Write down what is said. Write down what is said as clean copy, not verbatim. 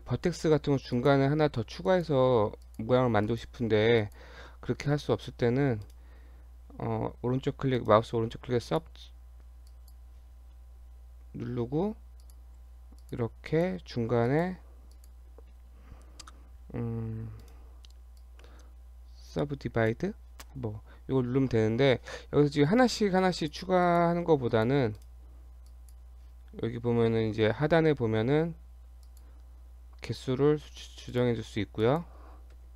버텍스 같은 거 중간에 하나 더 추가해서 모양을 만들고 싶은데 그렇게 할 수 없을 때는 오른쪽 클릭, 마우스 오른쪽 클릭에 누르고 이렇게 중간에 서브 디바이드 뭐 이걸 누르면 되는데, 여기서 지금 하나씩 추가하는 것보다는 여기 보면은 이제 하단에 보면은 개수를 수정해 줄 수 있고요.